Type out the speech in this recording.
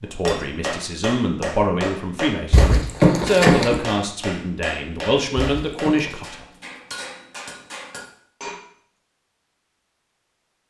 The tawdry mysticism and the borrowing from Freemasonry serve the low caste Swindon Dane, the Welshman and the Cornish cotter.